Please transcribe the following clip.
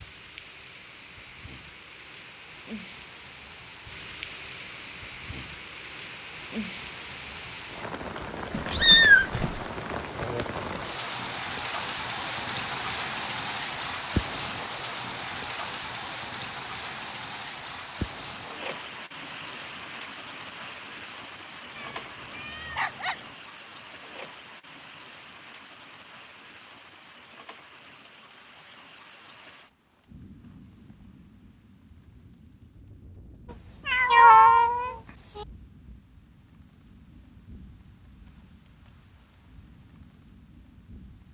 (no speech)